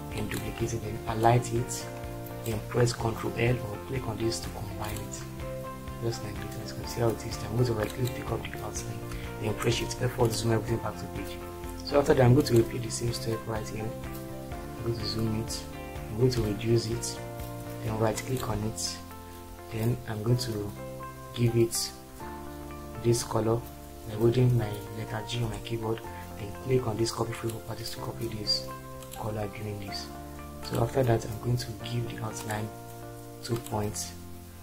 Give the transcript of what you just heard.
then duplicate it, then highlight it, then press Ctrl L or click on this to combine it. Just like this, as you can see how it is. I'm going to right click, pick up the outline, then press Shift F4 to zoom everything back to page. So after that, I'm going to repeat the same step right here. I'm going to zoom it, I'm going to reduce it, then right click on it, then I'm going to give it this color by holding my letter G on my keyboard, then click on this copy free properties to copy this color during this. So after that, I'm going to give the outline 2 points